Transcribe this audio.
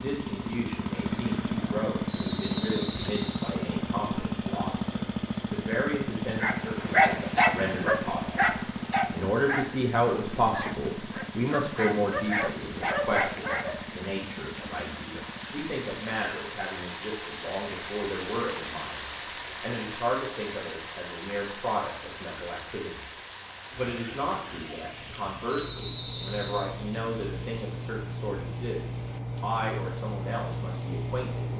distribution AT2 roads has been really committed by any confidence loss. The various agenda circumstances rendered it possible. In order to see how it was possible, we must go more deeply into the question of the nature of ideas. We think of matter as having existed long before there were any minds, and it is hard to think of it as a mere product of mental activity. But it is not true that, conversely, whenever I can know that a thing of a certain sort exists, I or someone else must be acquainted